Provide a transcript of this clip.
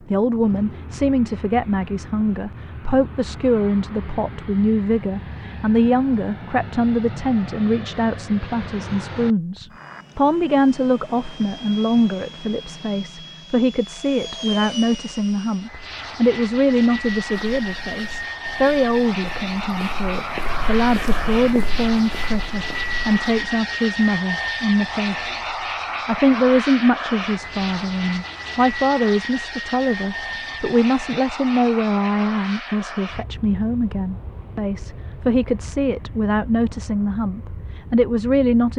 The old woman, seeming to forget Maggie's hunger, poked the skewer into the pot with new vigour, and the younger crept under the tent and reached out some platters and spoons. Tom began to look oftener and longer at Philip's face, for he could see it without noticing the hump, and it was really not a disagreeable face. Very old-looking, Tom thought. The lad's a poor deformed critter, and takes after his mother on the face. I think there isn't much of his father in him. My father is Mr. Tulliver, but we mustn't let him know where I am, else he'll fetch me home again. For he could see it without noticing the hump, and it was really not